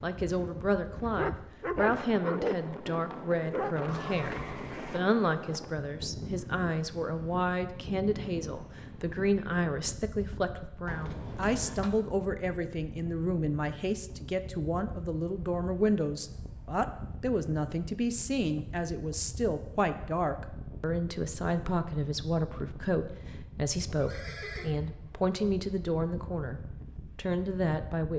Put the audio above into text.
Like his older brother Clive, Ralph Hammond had dark red curling hair, but unlike his brothers his eyes were a wide, candid hazel, the green iris thickly flecked with brown. I stumbled over everything in the room in my haste to get to one of the little dormer windows, but there was nothing to be seen, as it was still quite dark. Into a side pocket of his waterproof coat as he spoke, and, pointing me to the door in the corner, turned to that by which